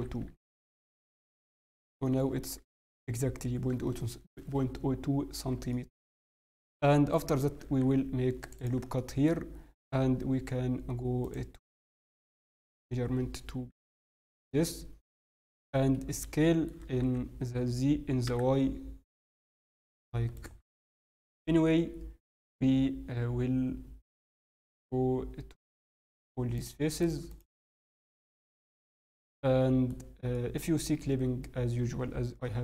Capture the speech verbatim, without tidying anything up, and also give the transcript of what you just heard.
two. So now it's exactly zero point zero two centimeter. And after that we will make a loop cut here, and we can go to measurement to this and scale in the z in the y. Like anyway, we uh, will go to all these faces, and uh, if you see clipping as usual, as I have